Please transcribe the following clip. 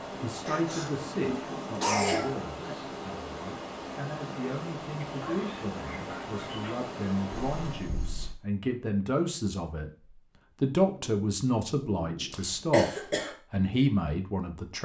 The state of the sick got no worse, however, and as the only thing to do for them was to rub them with lime juice and give them doses of it, the doctor was not obliged to stop, and he made one of the